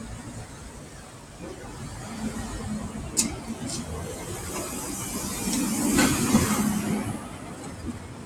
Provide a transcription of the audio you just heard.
(no speech)